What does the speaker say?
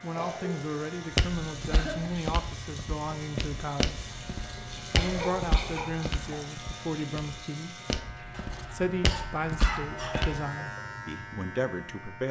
When all things were ready, the criminal judge and many officers belonging to the palace then brought out the Grand Vizier with the 40 Burmese keys, said each by the state design. He who endeavoured to prevail